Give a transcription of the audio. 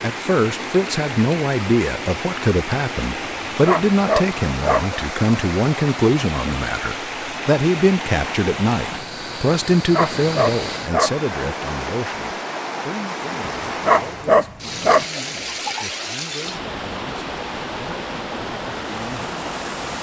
At first Fritz had no idea of what could have happened, but it did not take him long to come to one conclusion on the matter: that he had been captured at night, thrust into the filled boat, and set adrift on the ocean. Strange things that the boat was this angered and mastered, but it could not restrain him.